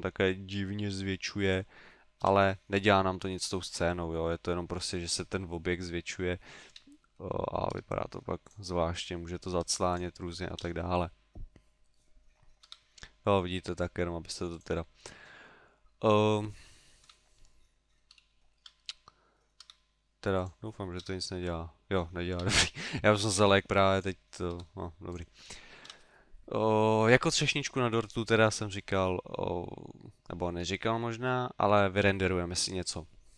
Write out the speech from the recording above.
také divně zvětšuje, ale nedělá nám to nic s tou scénou, jo, je to jenom prostě, že se ten objekt zvětšuje a vypadá to pak zvláštně, může to zaclánět různě a tak dále. Jo, vidíte tak, jenom abyste to teda... Teda, doufám, že to nic nedělá. Jo, nedělá, dobrý. Já jsem se lék právě teď, no, dobrý. Jako třešničku na dortu teda jsem říkal, nebo neříkal možná, ale vyrenderujeme si něco.